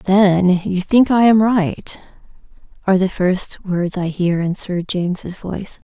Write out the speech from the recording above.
"Then you think I am right," are the first words I hear in Sir James's voice.